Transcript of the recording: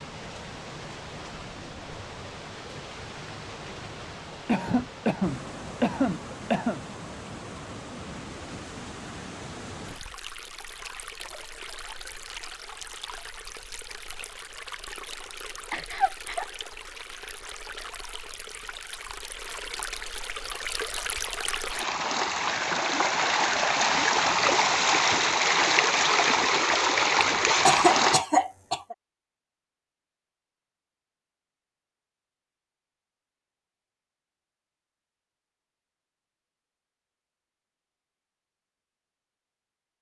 (no speech)